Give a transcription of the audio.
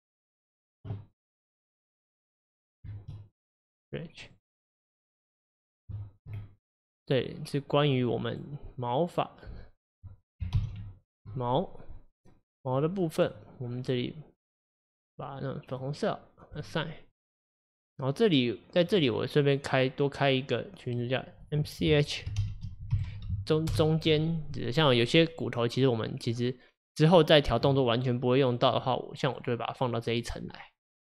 range。对，是关于我们毛发毛的部分，我们这里把那粉红色 assign， 然后在这里我顺便多开一个群组叫 MCH， 中间像有些骨头，其实我们之后再调动作完全不会用到的话，像我就会把它放到这一层来。